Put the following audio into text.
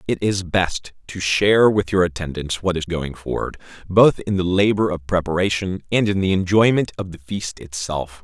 It is best to share with your attendants what is going forward, both in the labor of preparation and in the enjoyment of the feast itself.